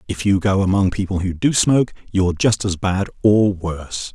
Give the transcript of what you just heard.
If you go among people who do smoke, you're just as bad or worse.